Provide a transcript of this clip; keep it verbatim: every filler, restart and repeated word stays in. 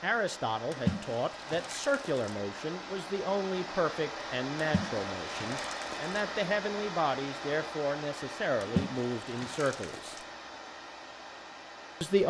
Aristotle had taught that circular motion was the only perfect and natural motion, and that the heavenly bodies therefore necessarily moved in circles. It was the